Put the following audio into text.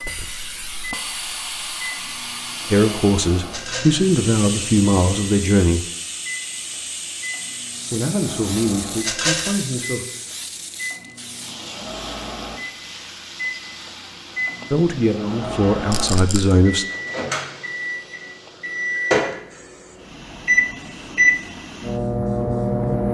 Pair of horses who soon devoured the few miles of their journey. When Adam saw Mimi speak, he found himself fell together on the floor outside the zone of